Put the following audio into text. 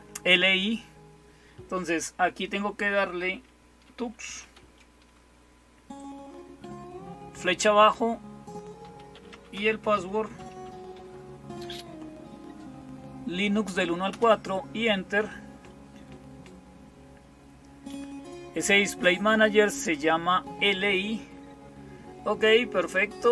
LI. Entonces aquí tengo que darle tux, flecha abajo y el password Linux del 1 al 4 y enter. Ese display manager se llama LI. Ok, perfecto.